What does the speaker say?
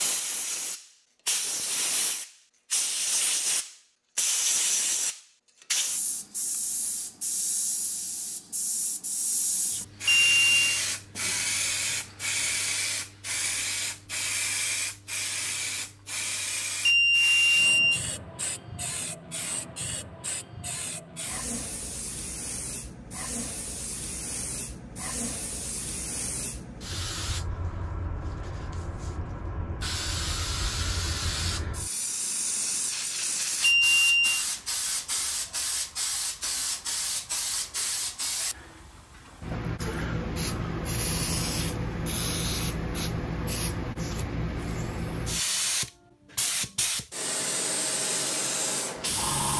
(no speech)